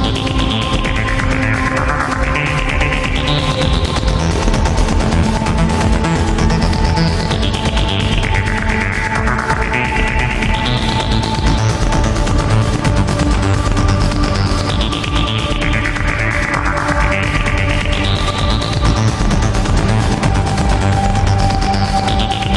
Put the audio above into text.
(no speech)